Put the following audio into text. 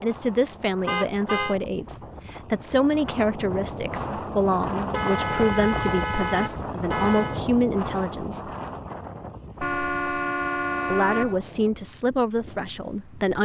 It is to this family of the anthropoid apes that so many characteristics belong, which prove them to be possessed of an almost human intelligence. The latter was seen to slip over the threshold, then